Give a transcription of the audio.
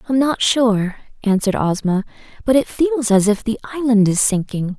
"I'm not sure," answered Ozma, "but it feels as if the island is sinking.